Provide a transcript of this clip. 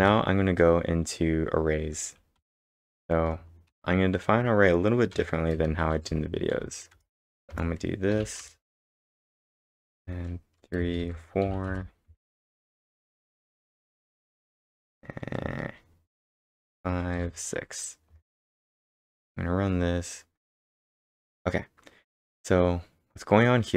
Now I'm going to go into arrays. So I'm going to define an array a little bit differently than how I did in the videos. I'm going to do this, and 3, 4, and 5, 6. I'm going to run this. Okay, so what's going on